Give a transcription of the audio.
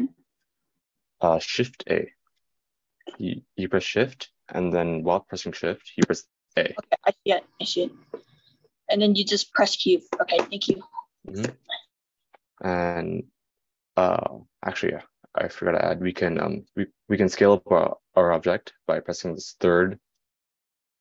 Shift A. You press Shift, and then while pressing Shift, you press A. Okay, I see it. And then you just press Q. Okay, thank you. And actually, yeah, I forgot to add, we can scale up our object by pressing this third